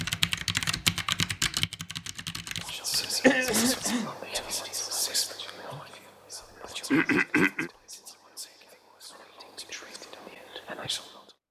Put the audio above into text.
(no speech)